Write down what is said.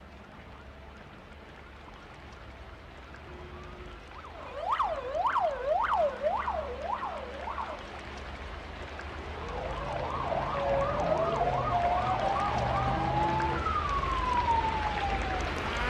(no speech)